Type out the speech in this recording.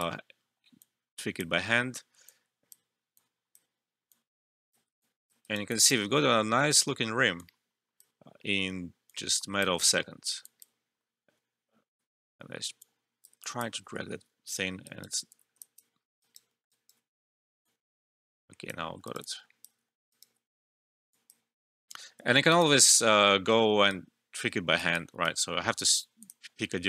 tweak it by hand. And you can see we've got a nice looking rim in just a matter of seconds. And let's try to drag that thing, and it's okay. Now got it. And I can always go and tweak it by hand, right? So I have to pick a